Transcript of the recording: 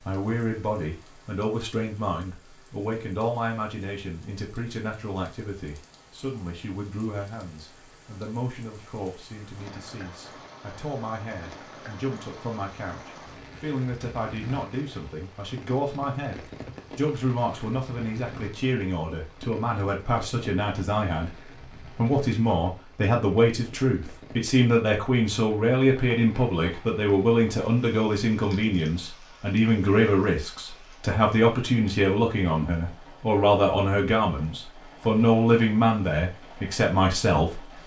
My wearied body and overstrained mind awakened all my imagination into preternatural activity. Suddenly she withdrew her hands, and the motion of the corpse seemed to me to cease. I tore my hair and jumped up from my couch, feeling that if I did not do something I should go off my head. Jug's remarks were not of an exactly cheering order to a man who had passed such a night as I had, and what is more, they had the weight of truth. It seemed that their queen so rarely appeared in public that they were willing to undergo this inconvenience, and even graver risks, to have the opportunity of looking on her, or rather on her garments, for no living man there, except myself,